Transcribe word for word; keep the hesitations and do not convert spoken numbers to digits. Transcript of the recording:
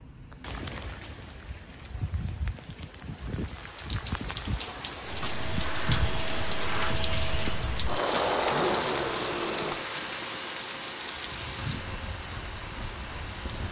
(no speech)